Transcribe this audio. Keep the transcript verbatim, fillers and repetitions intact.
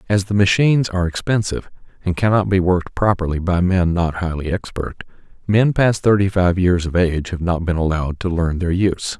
As the machines are expensive and cannot be worked properly by men not highly expert, men past thirty-five years of age have not been allowed to learn their use.